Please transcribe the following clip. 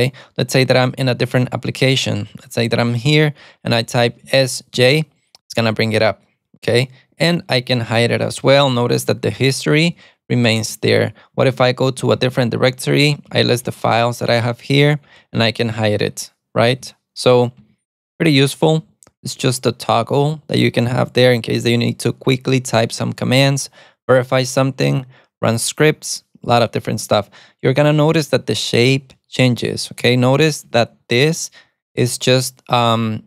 Okay? Let's say that I'm in a different application. Let's say that I'm here and I type SJ, it's gonna bring it up, okay? And I can hide it as well. Notice that the history remains there. What if I go to a different directory? I list the files that I have here and I can hide it, right? So pretty useful. It's just a toggle that you can have there in case that you need to quickly type some commands, verify something, run scripts, a lot of different stuff. You're gonna notice that the shape changes, okay? Notice that this is just